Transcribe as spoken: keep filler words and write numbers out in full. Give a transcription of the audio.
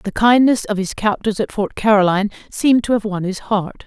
The kindness of his captors at Fort Caroline seemed to have won his heart.